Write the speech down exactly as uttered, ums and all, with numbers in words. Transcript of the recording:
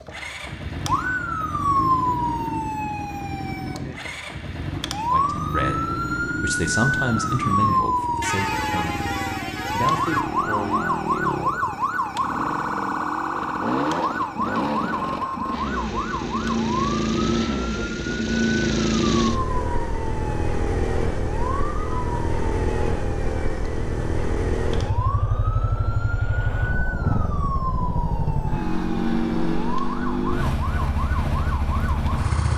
White and red, which they sometimes intermingle for the sake of harmony. Now they